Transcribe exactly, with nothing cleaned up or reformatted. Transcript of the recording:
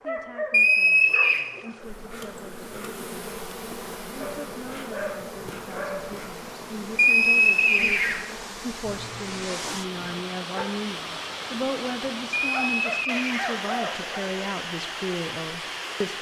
The attack was sudden, inflicted several defeats. It took no less than thirty thousand prisoners, whom he sent over to Asia, who forced to enlist in the army of Armenia. The boat weathered the storm, and Justinian survived to carry out his cruel oath.